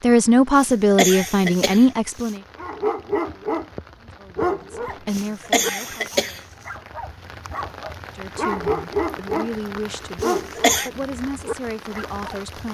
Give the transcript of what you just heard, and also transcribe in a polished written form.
There is no possibility of finding any explanation, and therefore no possibility to him would really wish to do, but what is necessary for the author's plan